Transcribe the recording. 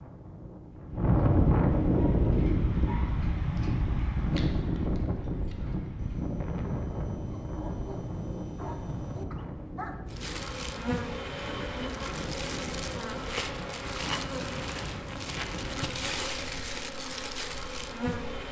(no speech)